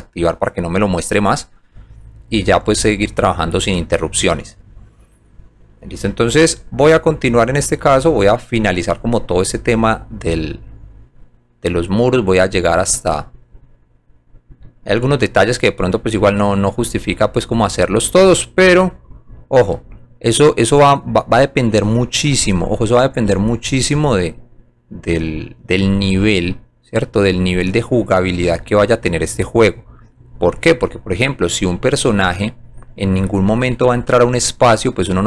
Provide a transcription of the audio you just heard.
activar para que no me lo muestre más y ya pues seguir trabajando sin interrupciones. Listo, entonces voy a continuar en este caso, voy a finalizar como todo ese tema de los muros, voy a llegar hasta... Hay algunos detalles que de pronto pues igual no justifica pues como hacerlos todos, pero ojo, eso va a depender muchísimo, ojo, eso va a depender muchísimo del nivel, ¿cierto? Del nivel de jugabilidad que vaya a tener este juego. ¿Por qué? Porque por ejemplo, si un personaje en ningún momento va a entrar a un espacio, pues uno